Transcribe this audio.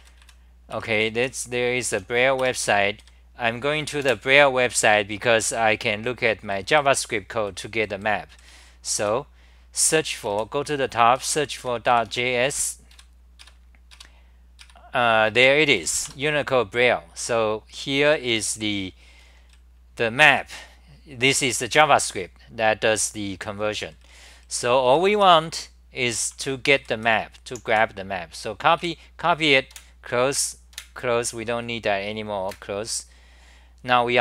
Okay, there is a Braille website. I'm going to the Braille website because I can look at my JavaScript code to get a map. So go to the top, search for .js. There it is, Unicode Braille. So here is the map. This is the JavaScript that does the conversion. So all we want is to get the map, to grab the map. So copy it, close, we don't need that anymore, close. Now we